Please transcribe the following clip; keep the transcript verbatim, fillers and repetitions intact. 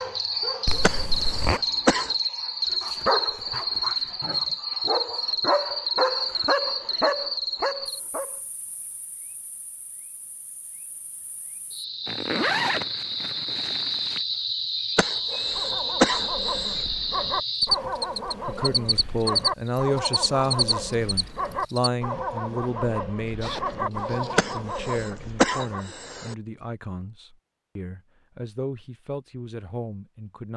The curtain was pulled, and Alyosha saw his assailant, lying on a little bed made up on a bench and a chair in the corner under the icons here, as though he felt he was at home and could not